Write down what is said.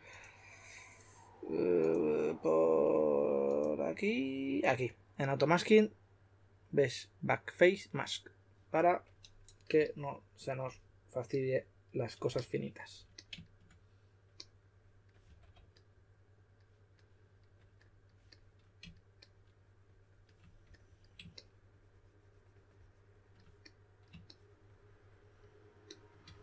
Por aquí. Aquí. En Automasking. ¿Ves? Backface Mask. Para que no se nos fastidie las cosas finitas.